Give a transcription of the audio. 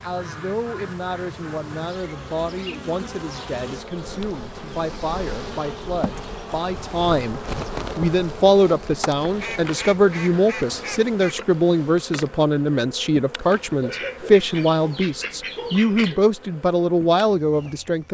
As though it matters in what manner the body, once it is dead, is consumed by fire, by flood, by time. We then followed up the sound and discovered Eumolpus sitting there scribbling verses upon an immense sheet of parchment. Fish and wild beasts, you who boasted but a little while ago of the strength